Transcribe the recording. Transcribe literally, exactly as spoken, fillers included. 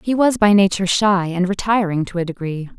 He was by nature shy and retiring to a degree.